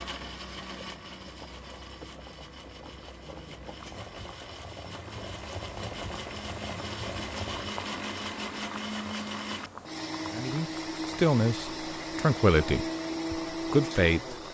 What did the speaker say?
Stillness, tranquility, good faith,